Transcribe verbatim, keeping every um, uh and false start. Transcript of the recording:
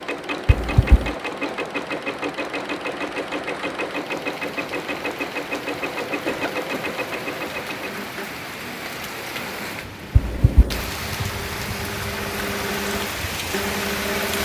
(no speech)